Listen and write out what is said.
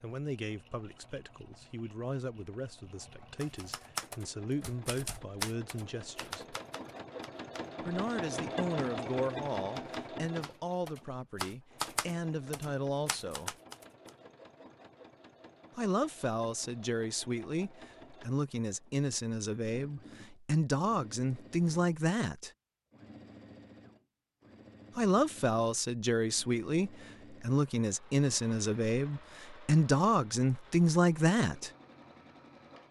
and when they gave public spectacles, he would rise up with the rest of the spectators and salute them both by words and gestures. Bernard is the owner of Gore Hall, and of all the property, and of the title also. "I love fowl," said Jerry sweetly, and looking as innocent as a babe, "and dogs and things like that." "I love fowl," said Jerry sweetly, and looking as innocent as a babe, "and dogs and things like that."